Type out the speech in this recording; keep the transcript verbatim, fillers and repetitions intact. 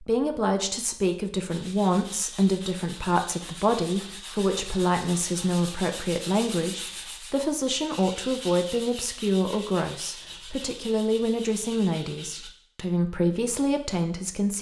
Being obliged to speak of different wants and of different parts of the body, for which politeness has no appropriate language, the physician ought to avoid being obscure or gross, particularly when addressing ladies, having previously obtained his consent.